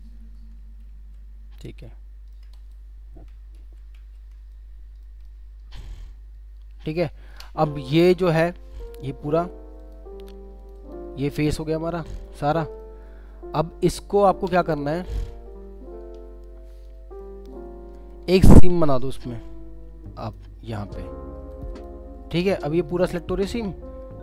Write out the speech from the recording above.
ठीक है, ठीक है। अब ये जो है ये पूरा ये फेस हो गया हमारा सारा। अब इसको आपको क्या करना है, एक सीम बना दो उसमें आप यहाँ पे, ठीक है। अब ये पूरा सिलेक्ट हो रही सीम,